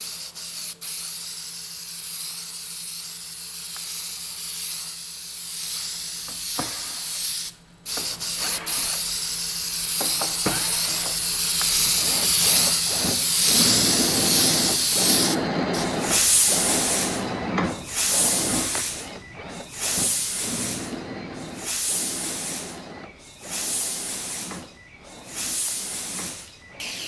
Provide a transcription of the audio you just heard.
(no speech)